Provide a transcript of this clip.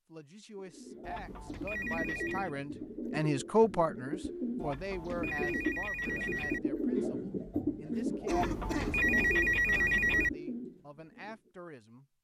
flagitious acts done by this tyrant and his co-partners, for they were as barbarous as their principal. In this case, it is also worthy of an aphorism